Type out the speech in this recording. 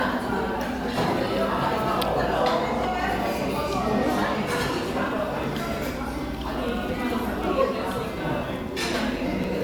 (no speech)